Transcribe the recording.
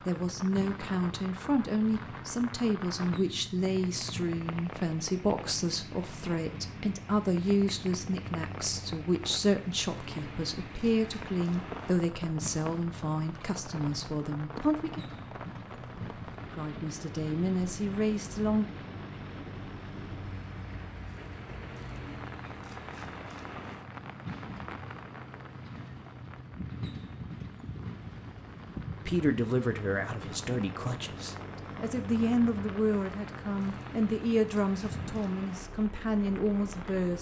There was no counter in front, only some tables on which lay strewn fancy boxes of thread, and other useless knick-knacks to which certain shopkeepers appear to cling, though they can seldom find customers for them. "Can't we get?" cried Mr. Damon, as he raced along. Peter delivered her out of his sturdy clutches. As if the end of the world had come, and the eardrums of Tom and his companion almost burst.